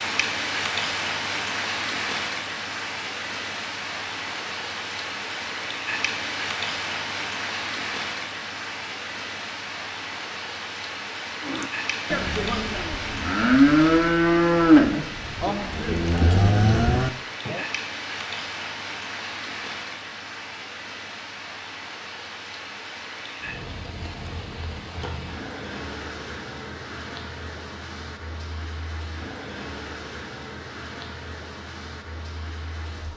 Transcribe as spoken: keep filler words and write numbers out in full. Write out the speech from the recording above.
(no speech)